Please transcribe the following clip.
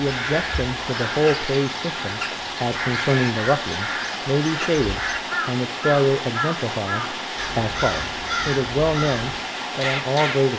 The objections to the whole phase system, as concerning the ruffian, may be stated, and which failure exemplifies as follows. It is well known that on all great